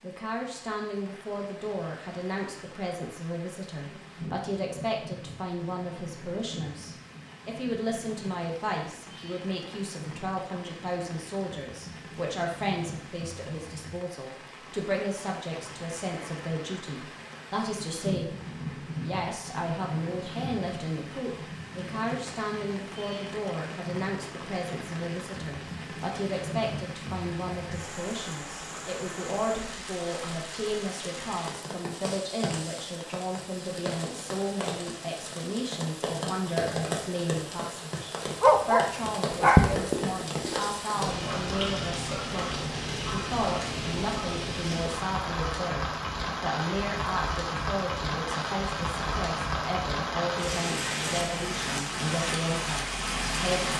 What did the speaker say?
The carriage standing before the door had announced the presence of a visitor, but he had expected to find one of his parishioners. If he would listen to my advice, he would make use of the 1,200,000 soldiers, which our friends had placed at his disposal, to bring his subjects to a sense of their duty. That is to say, yes, I have an old hen left in the coop. The carriage standing before the door had announced the presence of a visitor, but he had expected to find one of his parishioners. It would be ordered to go and obtain this repast from the village inn, which had drawn from the Vienna so many exclamations of wonder and dismay in the passage. Bertrand was here this morning, asked Alice the name of her sick dog, and thought nothing could be more sadly observed, that a mere act of authority would suffice to suppress forever all the events of the Revolution and of the Empire.